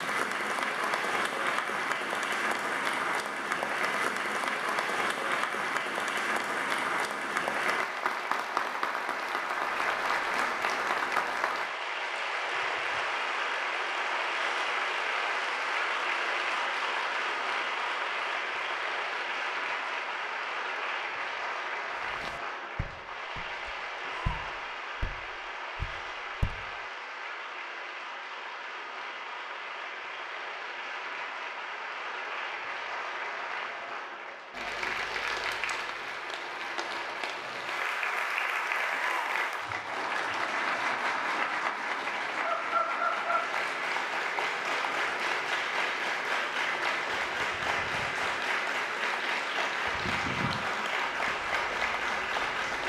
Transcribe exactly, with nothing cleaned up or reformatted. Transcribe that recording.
(no speech)